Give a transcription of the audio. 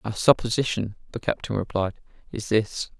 "A supposition," the captain replied. "Is this